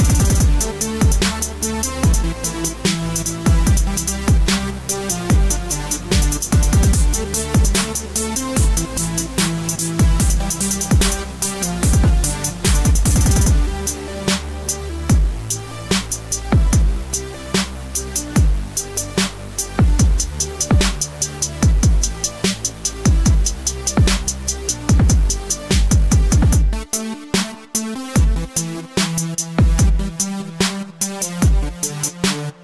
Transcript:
(no speech)